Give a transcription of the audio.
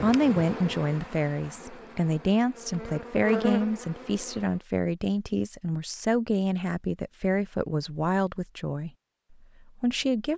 On they went and joined the fairies, and they danced and played fairy games and feasted on fairy dainties, and were so gay and happy that Fairyfoot was wild with joy. When she had given